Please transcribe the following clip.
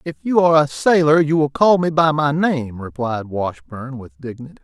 "If you are a sailor, you will call me by my name," replied Washburn with dignity.